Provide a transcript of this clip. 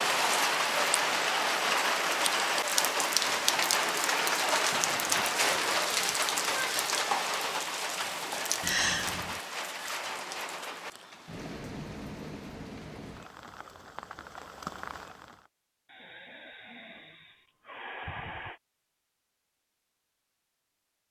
(no speech)